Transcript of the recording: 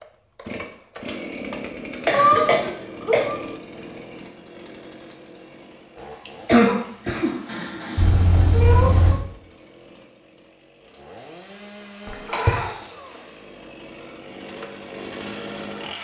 (no speech)